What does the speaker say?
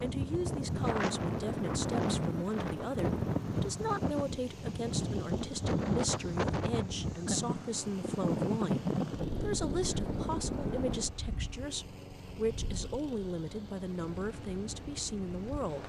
and to use these columns with definite steps from one to the other does not militate against an artistic mystery of edge and softness in the flow of line. There's a list of possible images textures, which is only limited by the number of things to be seen in the world.